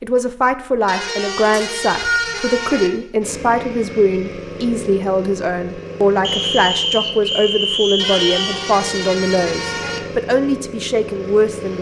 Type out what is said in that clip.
It was a fight for life and a grand sight, for the Coolie, in spite of his wound, easily held his own. For like a flash, Jock was over the fallen body and had fastened on the nose, but only to be shaken worse than